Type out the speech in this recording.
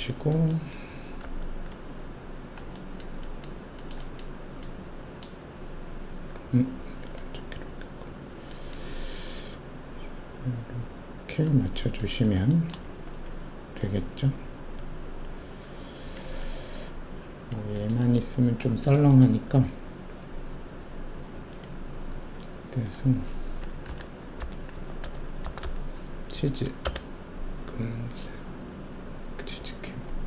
치고 이렇게 맞춰주시면 되겠죠. 얘만 있으면 좀 썰렁하니까 그래서 치즈